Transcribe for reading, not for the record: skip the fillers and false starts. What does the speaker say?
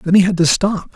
Then he had to stop.